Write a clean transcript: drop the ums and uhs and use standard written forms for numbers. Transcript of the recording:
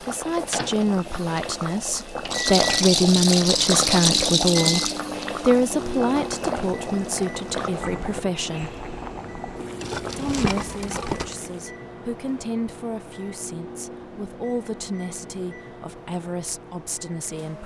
Besides general politeness, that ready money which is current with all, there is a polite deportment suited to every profession. From merciless purchasers who contend for a few cents with all the tenacity of avarice, obstinacy and